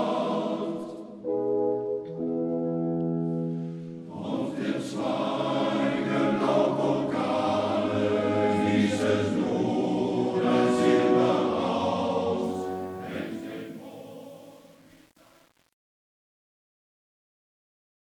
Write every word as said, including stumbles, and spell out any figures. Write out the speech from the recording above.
(no speech)